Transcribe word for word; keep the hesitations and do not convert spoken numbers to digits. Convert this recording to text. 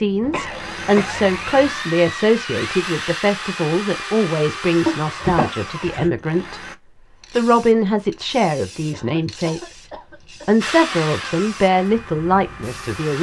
scenes, and so closely associated with the festival that always brings nostalgia to the emigrant. The robin has its share of these namesakes, and several of them bear little likeness to the original.